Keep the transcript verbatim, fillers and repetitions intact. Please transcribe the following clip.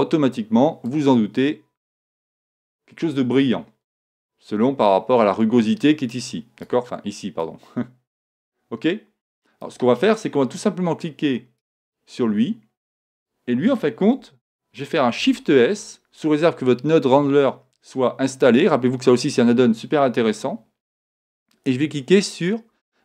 automatiquement, vous en doutez, quelque chose de brillant. Selon par rapport à la rugosité qui est ici. D'accord? Enfin, ici, pardon. Ok? Alors, ce qu'on va faire, c'est qu'on va tout simplement cliquer sur lui. Et lui, en fait, compte, je vais faire un Shift S, sous réserve que votre node Randler soit installé. Rappelez-vous que ça aussi, c'est un add-on super intéressant. Et je vais cliquer sur